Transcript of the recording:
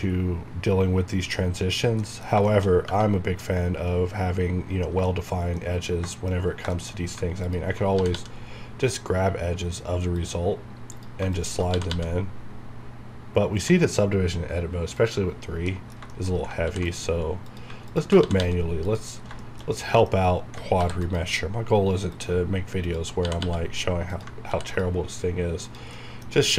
to dealing with these transitions. However, I'm a big fan of having, you know, well-defined edges whenever it comes to these things. I mean, I could always just grab edges of the result and just slide them in. But we see the subdivision in edit mode, especially with 3, is a little heavy, so let's do it manually. Let's help out Quad Remesher. My goal isn't to make videos where I'm like showing how terrible this thing is. Just